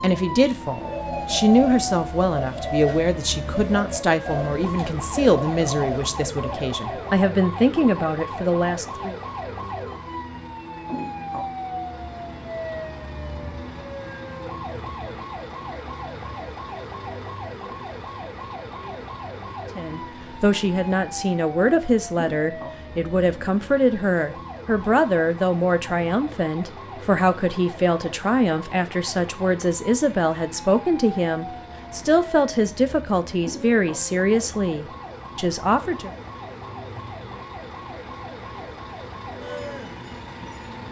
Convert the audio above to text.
and if he did fall, she knew herself well enough to be aware that she could not stifle nor even conceal the misery which this would occasion. I have been thinking about it for the last 3 years. Though she had not seen a word of his letter, it would have comforted her. Her brother, though more triumphant, for how could he fail to triumph after such words as Isabel had spoken to him, still felt his difficulties very seriously. She was offered to her.